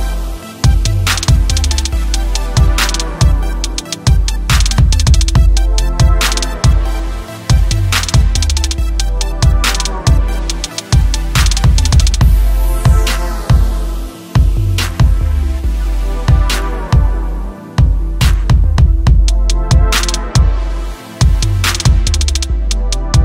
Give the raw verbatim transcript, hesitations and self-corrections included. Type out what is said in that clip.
(no speech)